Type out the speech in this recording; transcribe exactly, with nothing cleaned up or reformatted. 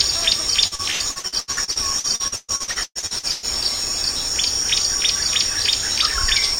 (no speech)